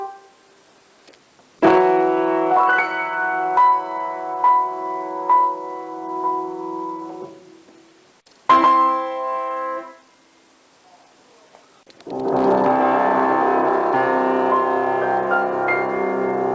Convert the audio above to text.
(no speech)